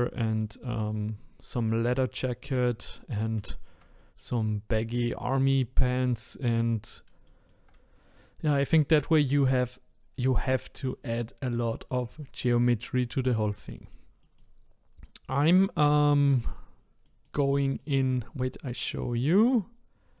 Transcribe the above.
and some leather jacket and some baggy army pants, and yeah, I think that way you have to add a lot of geometry to the whole thing. I'm going in, wait, I show you.